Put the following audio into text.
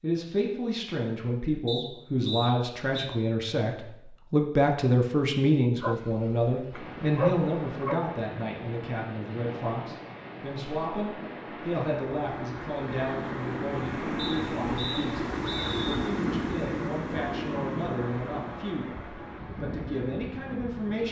It is fatefully strange when people, whose lives tragically intersect, look back to their first meetings with one another, and Hale never forgot that night in the cabin of the Red Fox. "Been swapping?" Hale had to laugh as he climbed down from the bony, full-fronted beast. Their figures in one fashion or another went up a few, but to give any kind of information